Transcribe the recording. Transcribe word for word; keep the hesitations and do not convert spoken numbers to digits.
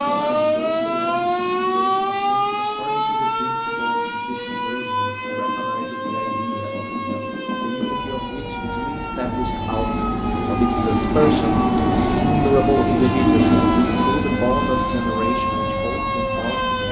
According to the principle of distribution, we recognize the idea of the, the unity of each is re-established out of its dispersion through innumerable individualism, through the bond of generation which holds them all together.